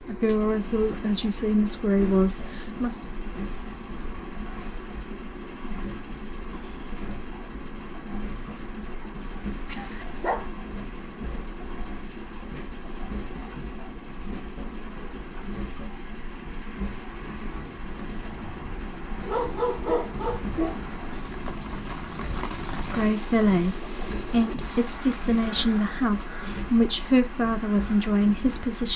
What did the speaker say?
The girl, as you see, Miss Grey must. Grey's Valet, and its destination the house in which her father was enjoying his position